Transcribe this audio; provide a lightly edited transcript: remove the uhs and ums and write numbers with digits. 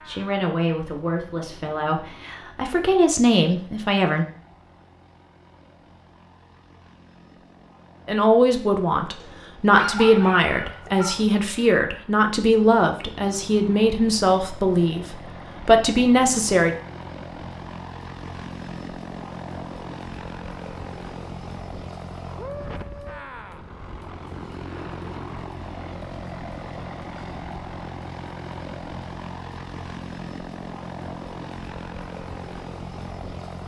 She ran away with a worthless fellow. I forget his name, if I ever. And always would want, not to be admired, as he had feared, not to be loved, as he had made himself believe, but to be necessary.